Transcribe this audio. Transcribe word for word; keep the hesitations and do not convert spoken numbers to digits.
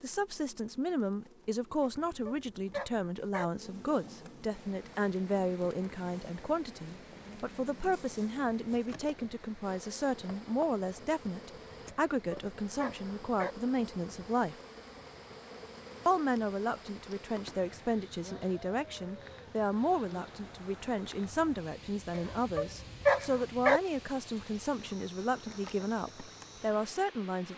The subsistence minimum is of course not a rigidly determined allowance of goods, definite and invariable in kind and quantity, but for the purpose in hand it may be taken to comprise a certain, more or less definite, aggregate of consumption required for the maintenance of life. While men are reluctant to retrench their expenditures in any direction, they are more reluctant to retrench in some directions than in others, so that while any accustomed consumption is reluctantly given up, there are certain lines of